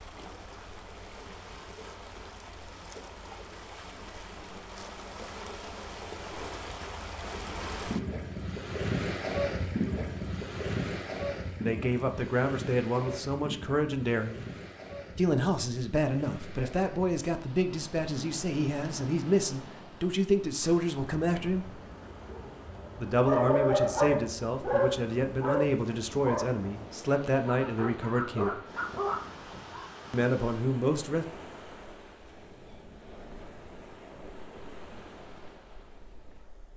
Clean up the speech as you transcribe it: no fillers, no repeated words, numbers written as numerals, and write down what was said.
They gave up the ground which they had won with so much courage and daring. Stealing hosses is bad enough, but if that boy has got the big dispatches you say he has, and he's missing, don't you think that soldiers will come after him? The double army which had saved itself, but which had yet been unable to destroy its enemy, slept that night in the recovered camp. The men upon whom most